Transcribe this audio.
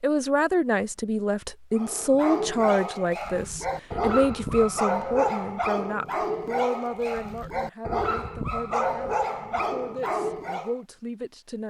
It was rather nice to be left in sole charge like this. It made you feel so important and grown up. Poor Mother and Martin hadn't ate the hard work out before this. I won't leave it tonight.